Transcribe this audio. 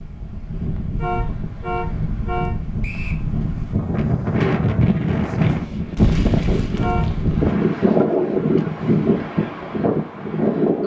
(no speech)